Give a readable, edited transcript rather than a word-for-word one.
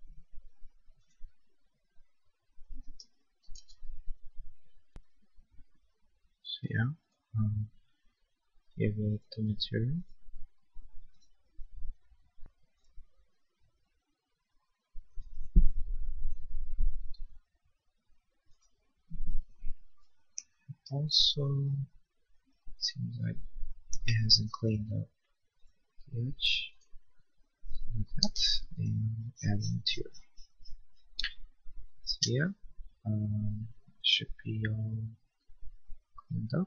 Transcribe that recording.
So yeah, give it the material. Also, seems like it hasn't cleaned up pH. Like that, and add material. So yeah, should be all cleaned up.